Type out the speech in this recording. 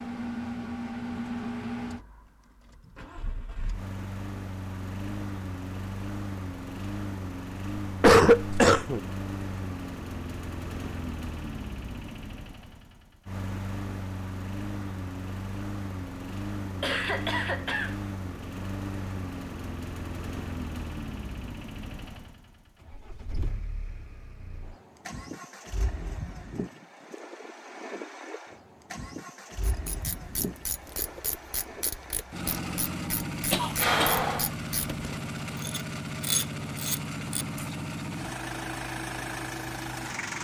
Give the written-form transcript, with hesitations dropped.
(no speech)